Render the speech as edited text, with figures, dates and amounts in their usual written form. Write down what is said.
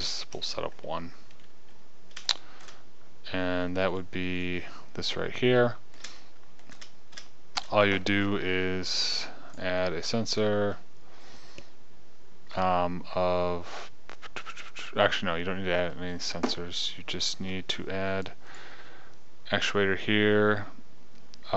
we'll set up one. And that would be this right here. All you do is add a sensor of, actually no, you don't need to add any sensors, you just need to add actuator here.